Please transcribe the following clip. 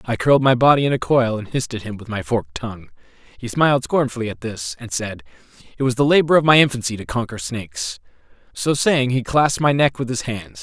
I curled my body in a coil and hissed at him with my forked tongue. He smiled scornfully at this and said, "It was the labor of my infancy to conquer snakes." So saying, he clasped my neck with his hands.